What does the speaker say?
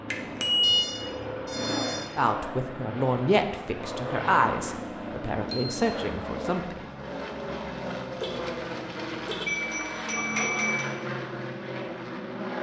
Out with her lorgnette fixed to her eyes, apparently searching for something.